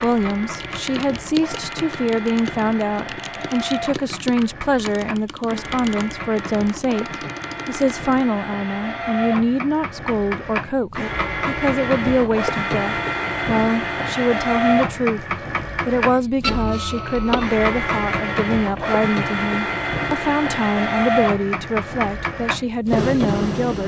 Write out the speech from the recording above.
Williams, she had ceased to fear being found out, and she took a strange pleasure in the correspondence for its own sake. "This is final, Elma, and you need not scold or coax, because it would be a waste of breath." Well, she would tell him the truth, that it was because she could not bear the thought of giving up writing to him. She now found time and ability to reflect that she had never known Gilbert